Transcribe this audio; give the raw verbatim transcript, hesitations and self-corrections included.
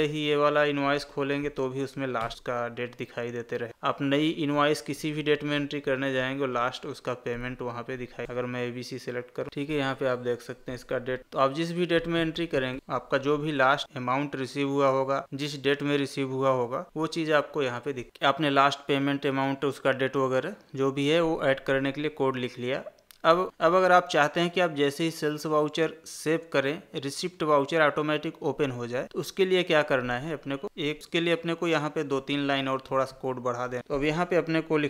ही ये वाला इनवॉइस खोलेंगे तो भी उसमें लास्ट का डेट दिखाई देते रहे। आप नई इनवॉइस किसी भी डेट में एंट्री करने जाएंगे और लास्ट उसका पेमेंट वहाँ पे दिखाई। अगर मैं एबीसी सेलेक्ट करूँ, ठीक है, यहाँ पे आप देख सकते हैं इसका डेट। तो आप जिस भी डेट में एंट्री करेंगे आपका जो भी लास्ट अमाउंट रिसीव हुआ होगा, जिस डेट में रिसीव हुआ होगा वो चीज आपको यहाँ पे दिख। आपने लास्ट पेमेंट अमाउंट, उसका डेट वगैरह जो भी है वो ऐड करने के लिए कोड लिख लिया। अब अब अगर आप चाहते हैं कि आप जैसे ही सेल्स वाउचर सेव करें रिसिप्ट वाउचर ऑटोमेटिक ओपन हो जाए, तो उसके लिए क्या करना है अपने को, एक उसके लिए अपने को यहाँ पे दो तीन लाइन और थोड़ा सा कोड बढ़ा दें। तो अब यहाँ पे अपने को लिख